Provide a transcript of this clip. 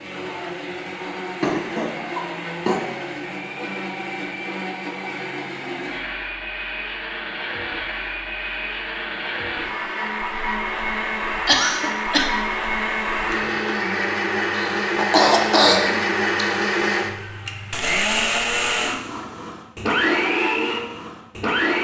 (no speech)